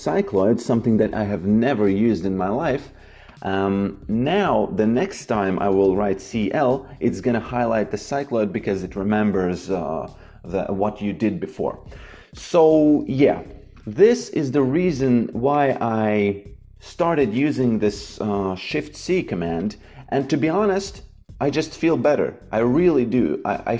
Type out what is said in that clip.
cycloid, something that I have never used in my life. Now the next time I will write CL, it's gonna highlight the cycloid because it remembers what you did before. So yeah, this is the reason why I started using this Shift-C command, and to be honest, I just feel better. I really do. I